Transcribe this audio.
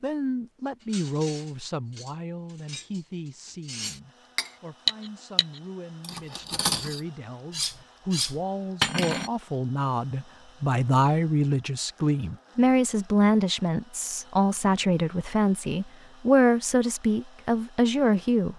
Then let me rove some wild and heathy scene, or find some ruin midst dreary dells, whose walls more awful nod by thy religious gleam. Marius's blandishments, all saturated with fancy, were, so to speak, of azure hue.